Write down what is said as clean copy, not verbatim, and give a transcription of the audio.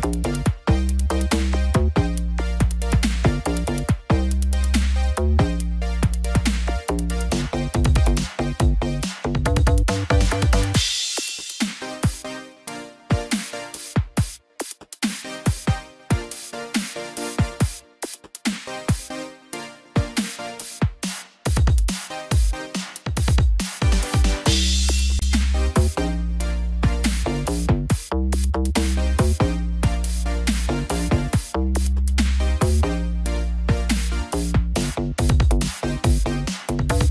(no speech)